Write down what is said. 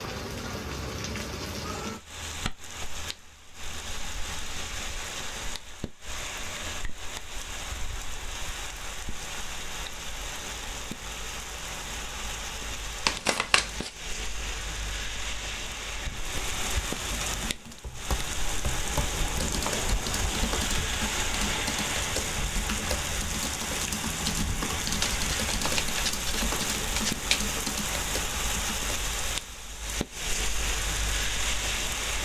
(no speech)